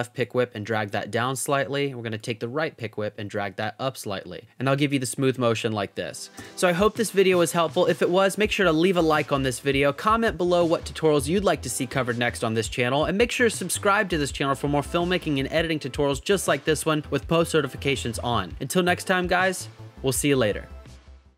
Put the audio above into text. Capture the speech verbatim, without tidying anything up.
left pick whip and drag that down slightly. We're going to take the right pick whip and drag that up slightly. And I'll give you the smooth motion like this. So I hope this video was helpful. If it was, make sure to leave a like on this video, comment below what tutorials you'd like to see covered next on this channel, and make sure to subscribe to this channel for more filmmaking and editing tutorials just like this one with post notifications on. Until next time, guys, we'll see you later.